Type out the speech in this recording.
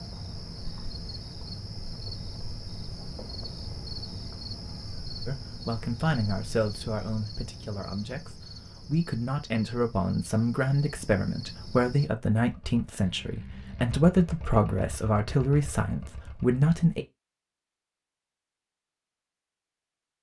While confining ourselves to our own particular objects, we could not enter upon some grand experiment worthy of the 19th century, and whether the progress of artillery science would not enable